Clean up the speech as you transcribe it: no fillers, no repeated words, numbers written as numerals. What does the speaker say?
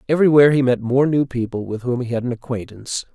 Everywhere he met more new people with whom he had an acquaintance.